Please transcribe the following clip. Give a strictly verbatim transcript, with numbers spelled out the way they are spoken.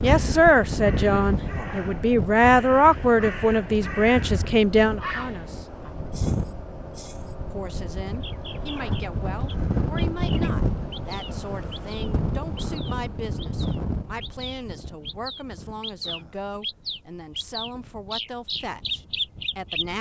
"Yes, sir," said John. "It would be rather awkward if one of these branches came down upon us." "Horses in. He might get well, or he might not. That sort of thing don't suit my business. My plan is to work 'em as long as they'll go, and then sell 'em for what they'll fetch. At the